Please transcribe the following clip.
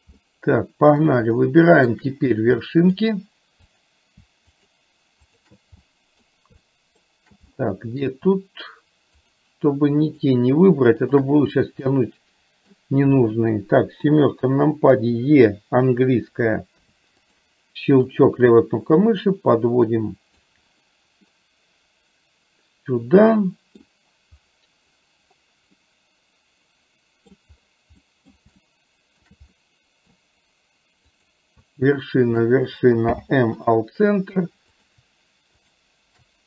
Так, погнали. Выбираем теперь вершинки. Так, где тут? Чтобы ни те не выбрать, а то буду сейчас тянуть ненужные. Так, семерка на нампаде Е, английская. Щелчок, левая кнопка мыши. Подводим сюда. Вершина, М, Alt-центр.